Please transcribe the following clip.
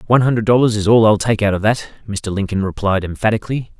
$100 is all I'll take out of that, Mr. Lincoln replied emphatically.